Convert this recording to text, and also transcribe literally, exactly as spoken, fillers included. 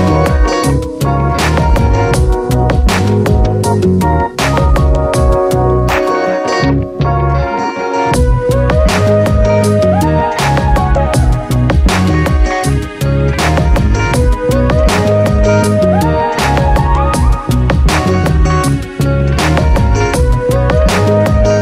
(no speech)